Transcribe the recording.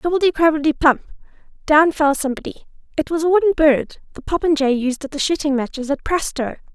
Doubledy-crabbedy-plump! Down fell somebody. It was a wooden bird. The popinjay used at the shooting matches at Prasto.